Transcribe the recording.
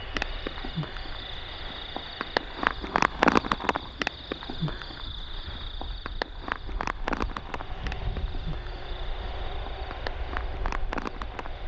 (no speech)